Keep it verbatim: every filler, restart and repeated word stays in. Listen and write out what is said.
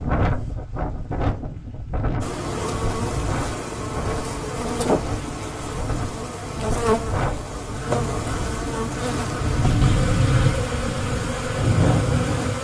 (no speech)